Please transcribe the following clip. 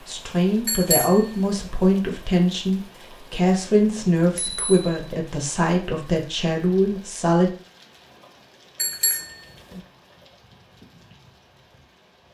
Strained to the utmost point of tension, Catherine's nerves quivered at the sight of that shallow, solid